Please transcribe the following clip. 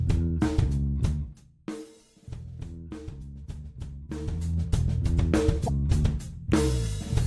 (no speech)